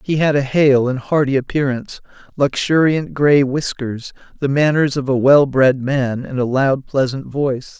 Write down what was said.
He had a hale and hearty appearance, luxuriant gray whiskers, the manners of a well-bred man, and a loud, pleasant voice.